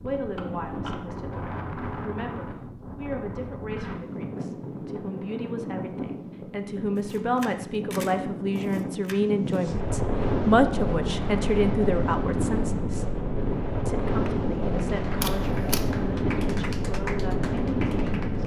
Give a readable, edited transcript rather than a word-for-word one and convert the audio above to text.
Wait a little while, said Mr. Thorpe. Remember, we are of a different race from the Greeks, to whom beauty was everything, and to whom Mr. Bell might speak of a life of leisure and serene enjoyment, much of which entered in through their outward senses. Sit comfortably in a set college dress,